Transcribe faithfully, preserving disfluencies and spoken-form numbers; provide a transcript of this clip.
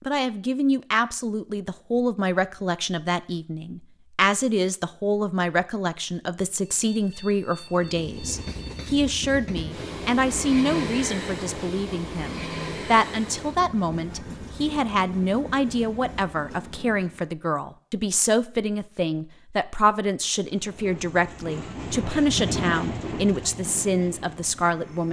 but I have given you absolutely the whole of my recollection of that evening, as it is the whole of my recollection of the succeeding three or four days. He assured me, and I see no reason for disbelieving him, that until that moment he had had no idea whatever of caring for the girl, to be so fitting a thing that Providence should interfere directly to punish a town in which the sins of the Scarlet Woman